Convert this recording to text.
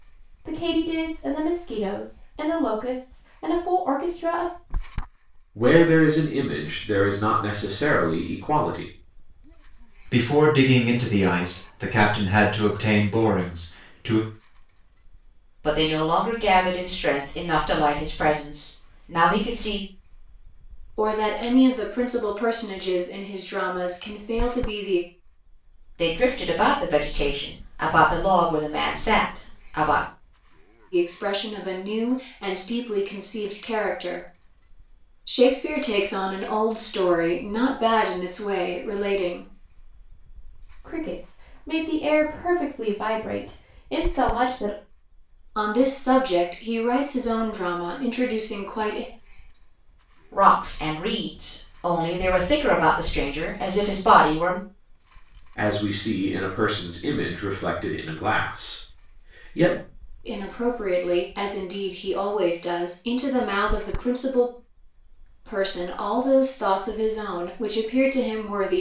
The katydids and the mosquitoes and the locusts and a full orchestra of... Where there is an image, there is not necessarily equality. Before digging into the ice, the captain had to obtain borings to... But they no longer gathered in strength enough to light his presence. Now he could see... Or that any of the principal personages in his dramas can fail to be the... They drifted about the vegetation, about the log where the man sat, about... the expression of a new and deeply conceived character. Shakespeare takes on an old story, not bad in its way, relating. Crickets made the air perfectly vibrate, insomuch that... On this subject, he writes his own drama, introducing quite... Rocks and reeds, only they were thicker about the stranger, as if his body were... As we see in a person's image reflected in a glass. Yet... Inappropriately, as indeed he always does, into the mouth of the principal person all those thoughts of his own which appeared to him worthy